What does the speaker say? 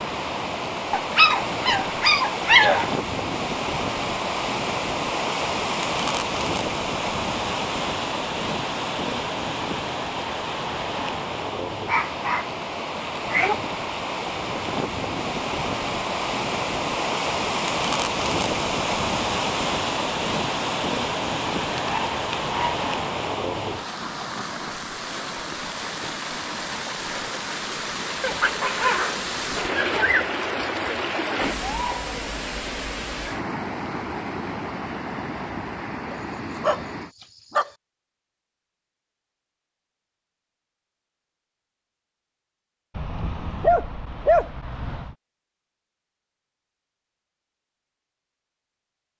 (no speech)